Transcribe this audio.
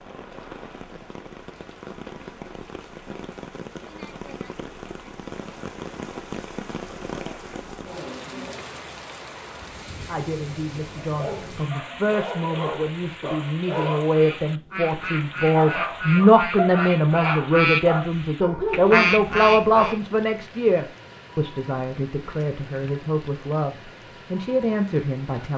I did indeed, Mr. John. From the first moment when you used to be nigging away at them 14 balls, knocking them in among the rhododendrons as though there weren't no flower blossoms for next year. Wish Desire had declared to her his hopeless love, and she had answered him by telling